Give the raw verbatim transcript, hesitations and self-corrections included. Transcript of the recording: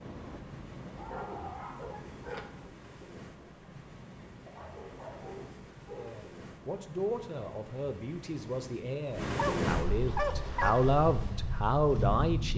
What daughter of her beauties was the heir? How lived, how loved, how died she?